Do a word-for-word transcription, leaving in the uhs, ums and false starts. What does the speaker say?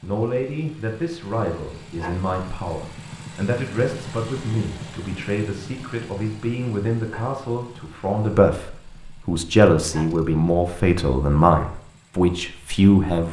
Know, lady, that this rival is in my power, and that it rests but with me to betray the secret of his being within the castle to Front de Bœuf, whose jealousy will be more fatal than mine, which few have